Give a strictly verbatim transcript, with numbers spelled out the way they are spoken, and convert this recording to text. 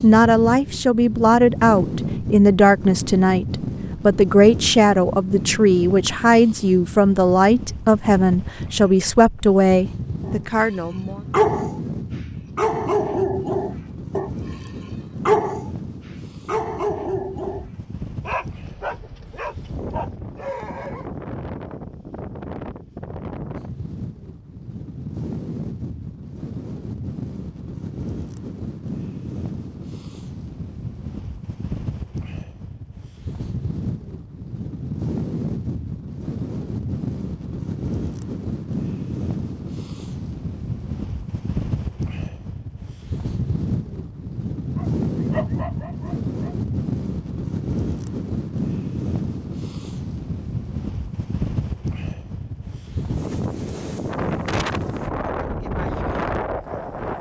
Not a life shall be blotted out in the darkness tonight, but the great shadow of the tree which hides you from the light of heaven shall be swept away. The cardinal more